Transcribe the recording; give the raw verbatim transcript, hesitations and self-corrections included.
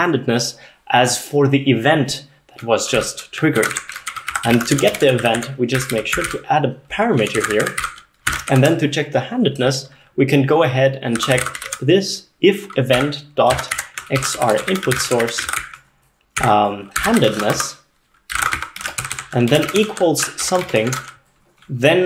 handedness as for the event that was just triggered. And to get the event, we just make sure to add a parameter here. And then to check the handedness, we can go ahead and check this if event dot xr input source um, handedness, and then equals something. Then